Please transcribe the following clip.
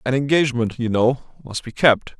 An engagement, you know, must be kept.